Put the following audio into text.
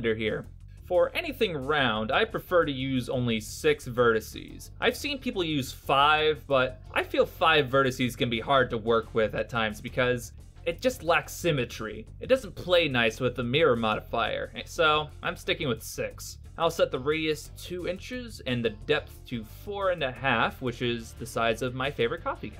here. For anything round, I prefer to use only 6 vertices. I've seen people use 5, but I feel 5 vertices can be hard to work with at times because it just lacks symmetry. It doesn't play nice with the mirror modifier, so I'm sticking with 6. I'll set the radius 2 inches and the depth to 4.5, which is the size of my favorite coffee cup.